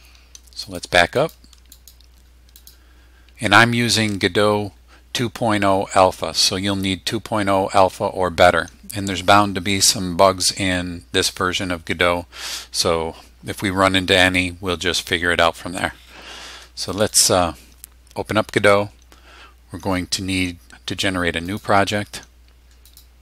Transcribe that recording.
So let's back up. And I'm using Godot 2.0 alpha, so you'll need 2.0 alpha or better. And there's bound to be some bugs in this version of Godot, so if we run into any, we'll just figure it out from there. So let's open up Godot. We're going to need to generate a new project.